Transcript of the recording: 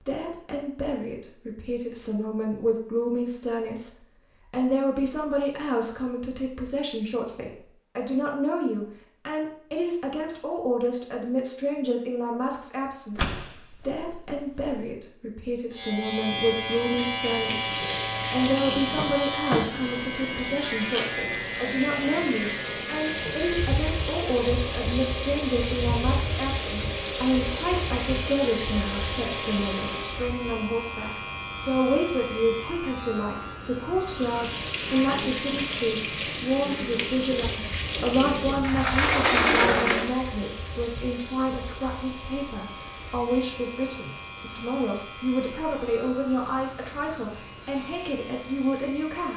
"Dead and buried," repeated Sir Norman, with gloomy sternness. "And there will be somebody else coming to take possession shortly. I do not know you, and it is against all orders to admit strangers in La Masque's absence." "Dead and buried," repeated Sir Norman, with gloomy sternness. "And there will be somebody else coming to take possession shortly. I do not know you, and it is against all orders to admit strangers in La Masque's absence." "I am quite at your service now," said Sir Norman, springing on horseback, "so I'll wait with you quick as you like." The courtyard, unlike the city streets, swarmed with busy men. Around one magnificent diamond necklace was entwined a scrap of paper, on which was written, "Mr. Monroe, you would probably open your eyes a trifle, and take it as you would a new cat.